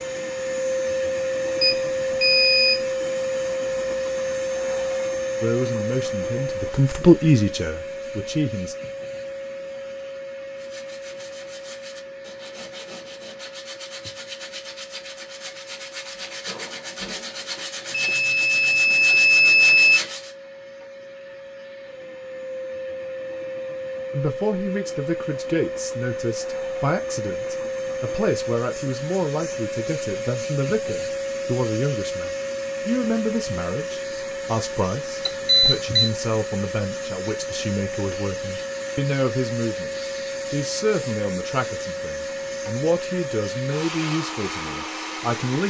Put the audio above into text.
Rose motioned him to the comfortable easy chair, which he himself before he reached the vicarage gates noticed, by accident, a place whereat he was more likely to get it than from the vicar, who was a youngish man. "Do you remember this marriage?" asked Bryce, perching himself on the bench at which the shoemaker was working. "We know of his movements. He's certainly on the track of something, and what he does may be useful to me. I can